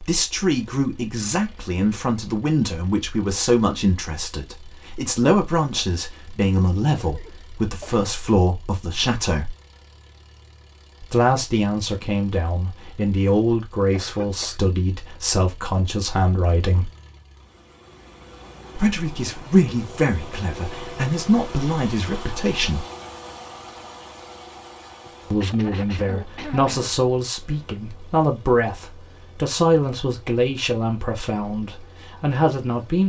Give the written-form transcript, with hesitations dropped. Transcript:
This tree grew exactly in front of the window in which we were so much interested, its lower branches being on a level with the first floor of the chateau. At last the answer came down in the old graceful, studied, self-conscious handwriting. Frederick is really very clever and has not belied his reputation. Was moving there, not a soul speaking, not a breath. The silence was glacial and profound, and had it not been